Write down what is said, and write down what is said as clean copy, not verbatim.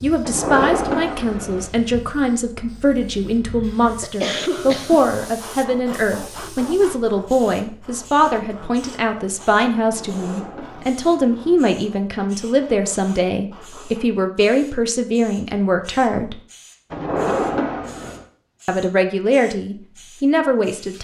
You have despised my counsels, and your crimes have converted you into a monster, the horror of heaven and earth. When he was a little boy, his father had pointed out this fine house to him, and told him he might even come to live there some day, if he were very persevering and worked hard. Have it a regularity, he never wasted